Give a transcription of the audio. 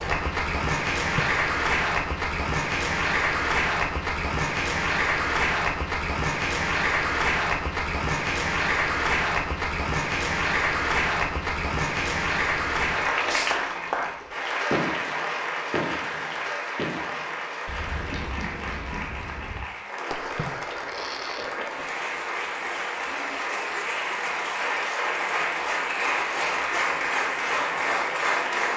(no speech)